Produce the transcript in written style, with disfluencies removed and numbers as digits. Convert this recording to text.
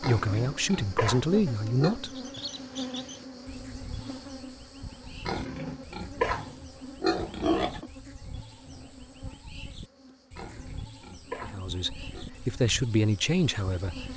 You're going out shooting presently, are you not? Houses. If there should be any change, however,